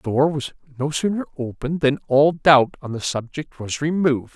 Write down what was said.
door was no sooner opened than all doubt on the subject was removed.